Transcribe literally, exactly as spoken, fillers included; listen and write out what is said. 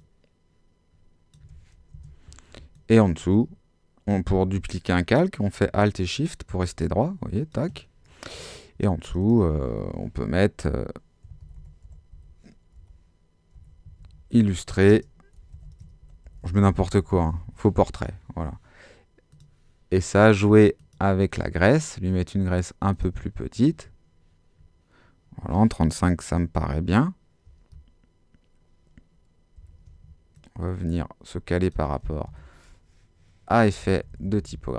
Et en dessous, on, pour dupliquer un calque, on fait Alt et Shift pour rester droit. Vous voyez, tac. Et en dessous, euh, on peut mettre euh, illustrer. Je mets n'importe quoi, hein. Faux portrait. Voilà. Et ça, jouer avec la graisse, lui mettre une graisse un peu plus petite. Voilà, en trente-cinq, ça me paraît bien. On va venir se caler par rapport à effet de typographie.